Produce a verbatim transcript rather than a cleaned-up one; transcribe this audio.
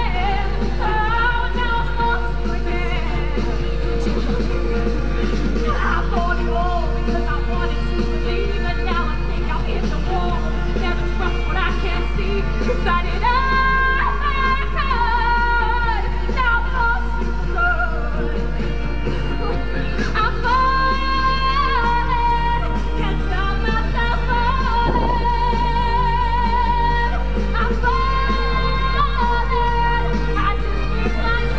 (no speech)